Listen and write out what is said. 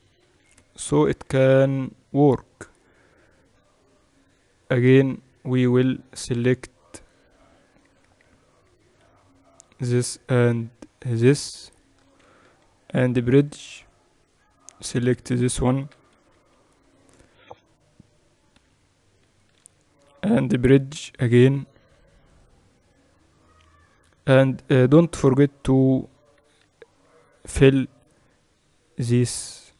so it can work. Again we will select this and this, and the bridge, select this one, and the bridge again, and don't forget to fill these